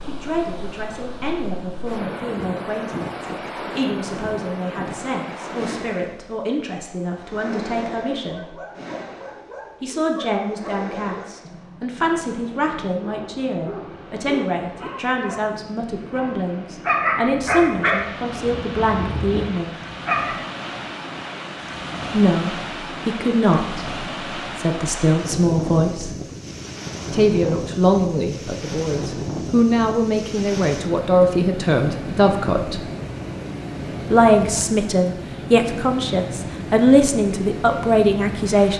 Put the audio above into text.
He dreaded addressing any other form of female acquaintance, even supposing they had sense, or spirit, or interest enough to undertake her mission. He saw Jem was downcast, and fancied his rattling might cheer him. At any rate, it drowned his aunt's muttered grumblings, and in some measure concealed the blank of the evening. No, he could not, said the still, small voice. Tavia looked longingly at the boys, who now were making their way to what Dorothy had termed Dovecot. Lying smitten, yet conscious, and listening to the upbraiding accusations